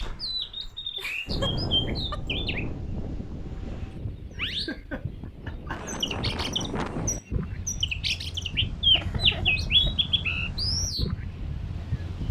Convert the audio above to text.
(no speech)